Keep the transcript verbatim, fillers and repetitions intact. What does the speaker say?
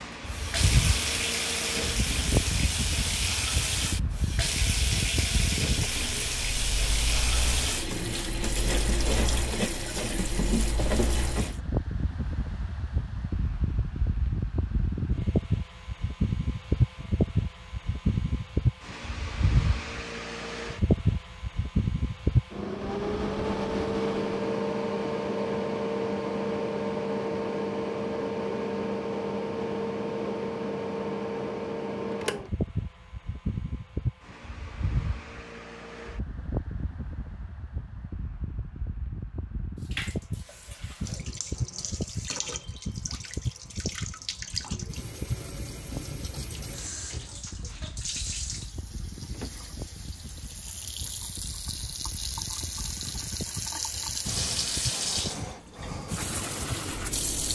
(no speech)